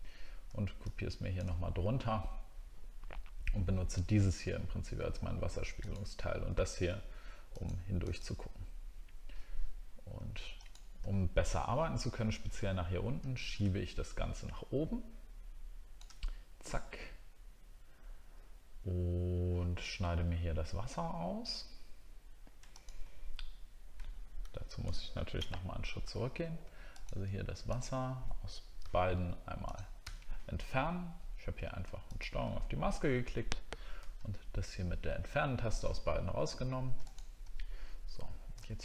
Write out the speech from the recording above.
und kopiere es mir hier nochmal drunter und benutze dieses hier im Prinzip als mein Wasserspiegelungsteil und das hier, um hindurch zu gucken. Und um besser arbeiten zu können, speziell nach hier unten, schiebe ich das Ganze nach oben. Zack. Und schneide mir hier das Wasser aus. Dazu muss ich natürlich nochmal einen Schritt zurückgehen. Also hier das Wasser aus beiden einmal entfernen. Ich habe hier einfach mit Steuerung auf die Maske geklickt und das hier mit der Entfernen-Taste aus beiden rausgenommen. So, jetzt